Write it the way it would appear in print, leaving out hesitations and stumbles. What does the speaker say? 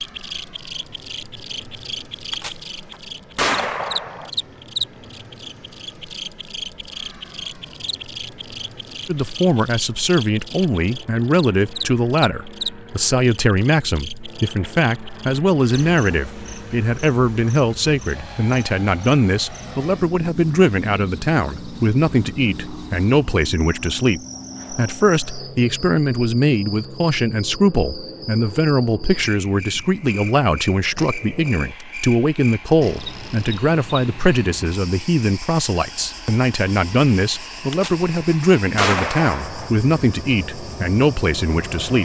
The former as subservient only and relative to the latter, a salutary maxim, if in fact, as well as a narrative, it had ever been held sacred. The knight had not done this, the leper would have been driven out of the town, with nothing to eat and no place in which to sleep. At first, the experiment was made with caution and scruple, and the venerable pictures were discreetly allowed to instruct the ignorant, to awaken the cold, and to gratify the prejudices of the heathen proselytes. The knight had not done this, the leper would have been driven out of the town, with nothing to eat and no place in which to sleep.